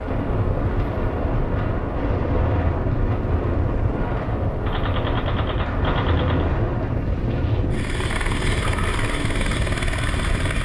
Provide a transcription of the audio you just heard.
(no speech)